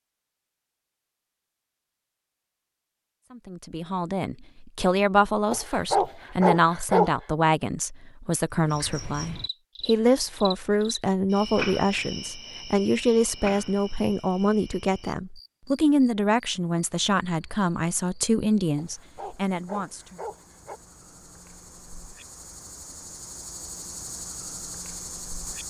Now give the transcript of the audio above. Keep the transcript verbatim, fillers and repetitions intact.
Something to be hauled in. Kill your buffaloes first, and then I'll send out the wagons, was the colonel's reply. He lives for thrills and novel reactions, and usually spares no pain or money to get them. Looking in the direction whence the shot had come, I saw two Indians, and at once turned.